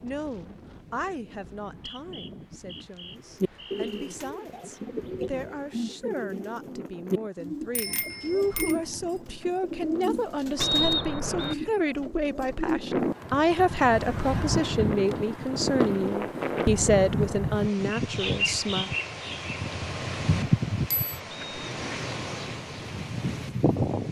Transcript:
No, I have not time, said Jonas. And besides, there are sure not to be more than 3. You who are so pure can never understand being so carried away by passion. I have had a proposition made me concerning you, he said with an unnatural smile.